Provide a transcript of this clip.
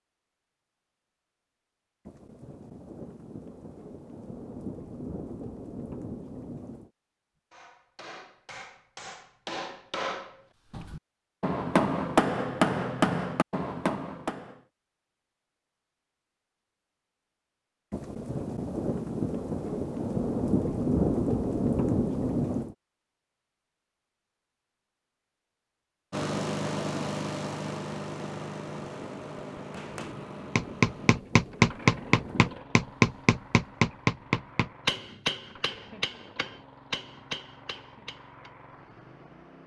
(no speech)